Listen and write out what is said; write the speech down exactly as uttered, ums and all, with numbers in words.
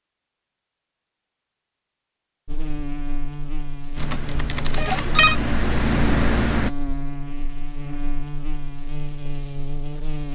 (no speech)